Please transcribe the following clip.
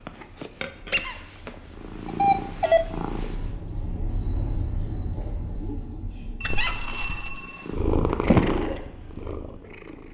(no speech)